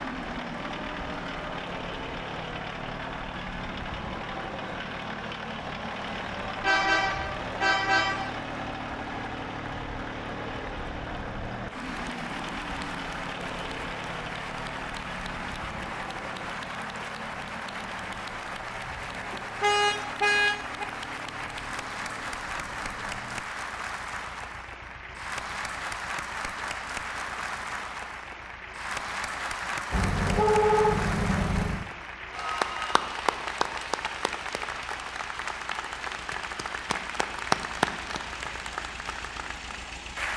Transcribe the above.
(no speech)